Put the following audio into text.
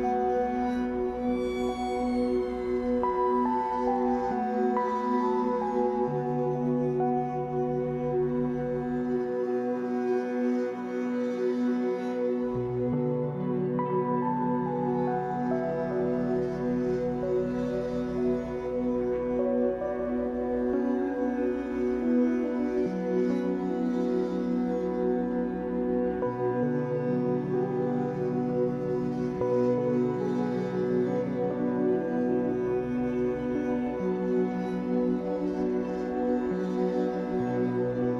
(no speech)